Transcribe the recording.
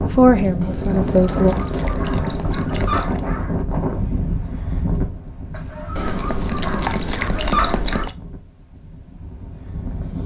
For him was one of those walks.